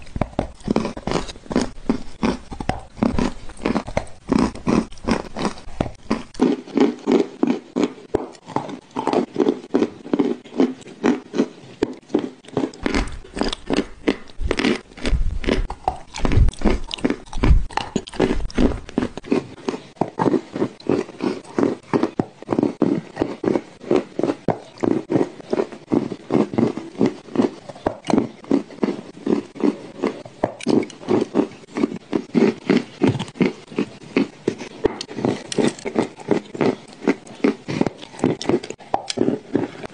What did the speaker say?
(no speech)